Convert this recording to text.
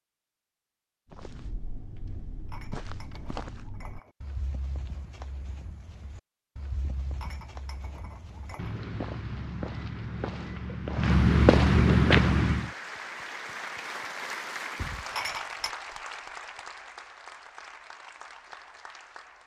(no speech)